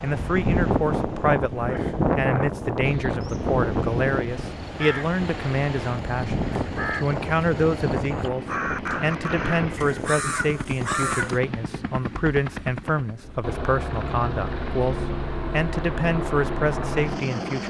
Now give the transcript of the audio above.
In the free intercourse of private life, and amidst the dangers of the court of Galerius, he had learned to command his own passions, to encounter those of his equals, and to depend for his present safety and future greatness on the prudence and firmness of his personal conduct, and to depend for his present safety and future